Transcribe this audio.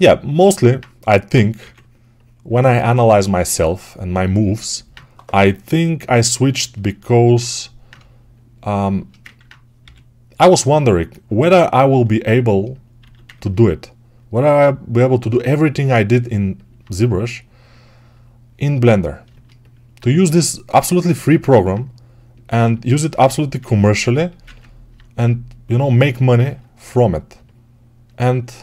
yeah, mostly I think when I analyze myself and my moves, I think I switched because I was wondering whether I will be able to do it, whether I'll be able to do everything I did in ZBrush in Blender. To use this absolutely free program and use it absolutely commercially and, you know, make money from it. And